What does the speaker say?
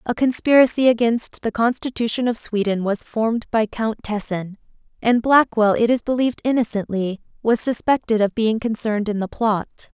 A conspiracy against the Constitution of Sweden was formed by Count Tessin, and Blackwell, it is believed innocently, was suspected of being concerned in the plot.